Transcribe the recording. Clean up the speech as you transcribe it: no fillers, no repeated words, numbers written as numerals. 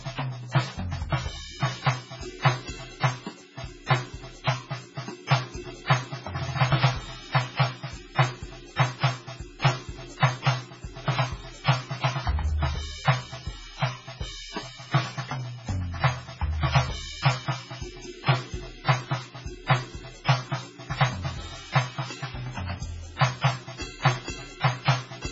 (no speech)